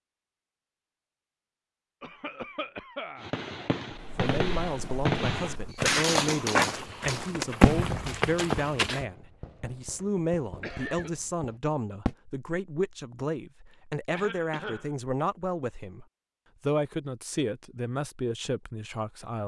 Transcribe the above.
For many miles belonged to my husband, the Earl Maedor, and he was a bold and very valiant man. And he slew Maelon, the eldest son of Domna, the great witch of Glaive, and ever thereafter things were not well with him. Though I could not see it, there must be a ship near Shark's Isle.